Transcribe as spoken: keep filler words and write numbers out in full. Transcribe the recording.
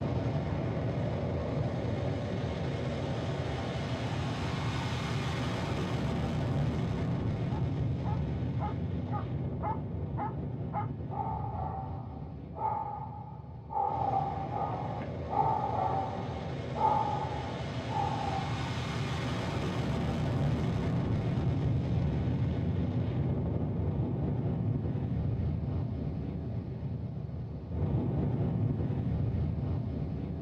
(no speech)